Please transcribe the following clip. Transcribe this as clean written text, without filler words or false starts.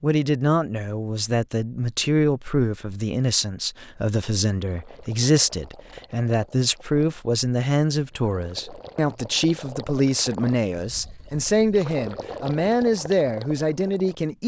What he did not know was that the material proof of the innocence of the fazender existed, and that this proof was in the hands of Torres. Out the chief of the police at Manaos and saying to him, "A man is there whose identity can